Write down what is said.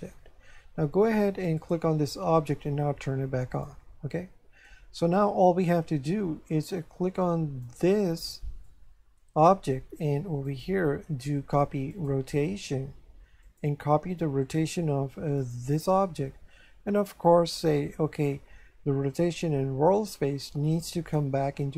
Now go ahead and click on this object and now turn it back on. Okay, so now all we have to do is click on this object and over here do copy rotation and copy the rotation of this object, and of course say okay, the rotation in world space needs to come back into